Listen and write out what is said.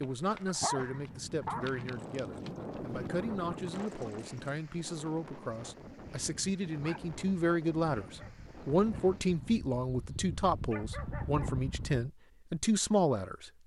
It was not necessary to make the steps very near together, and by cutting notches in the poles and tying pieces of rope across, I succeeded in making 2 very good ladders. One 14 feet long with the 2 top poles, one from each tent, and 2 small ladders,